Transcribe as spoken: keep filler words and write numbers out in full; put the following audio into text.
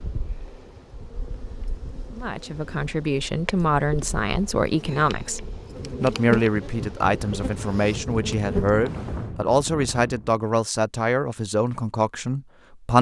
Much of a contribution to modern science or economics. Not merely repeated items of information which he had heard, but also recited doggerel satire of his own concoction,